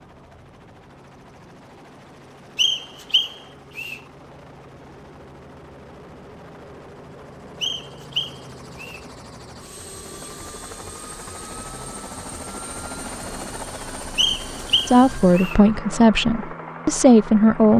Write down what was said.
Southward of Point Conception. Safe in her old